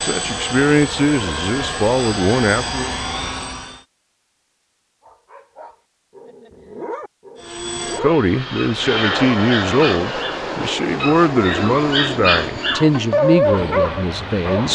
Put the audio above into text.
Such experiences as this followed one after. Cody, then 17 years old, received word that his mother was dying. A tinge of Negro blood in his veins.